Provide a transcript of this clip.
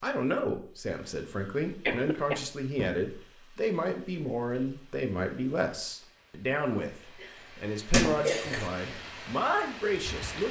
"I don't know," Sam said frankly, and unconsciously he added, "They might be more and they might be less. Down with." And as Penrod complied, "My gracious, look